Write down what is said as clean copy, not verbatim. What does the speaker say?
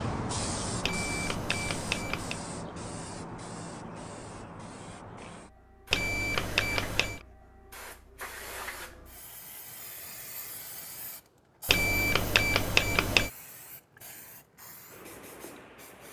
(no speech)